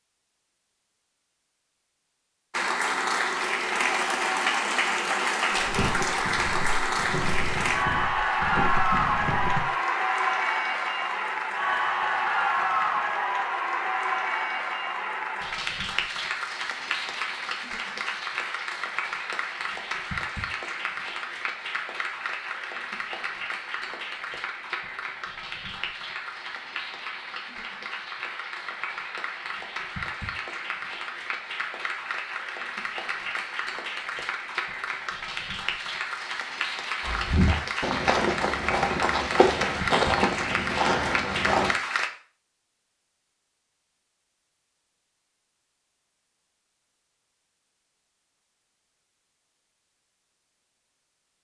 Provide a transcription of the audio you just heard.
(no speech)